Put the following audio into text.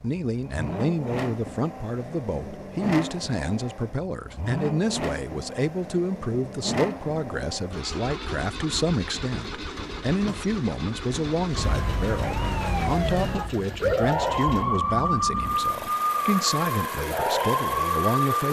Kneeling and leaning over the front part of the boat, he used his hands as propellers, and in this way was able to improve the slow progress of his light craft to some extent, and in a few moments was alongside the barrel, on top of which a drenched human was balancing himself, moving silently but steadily along the face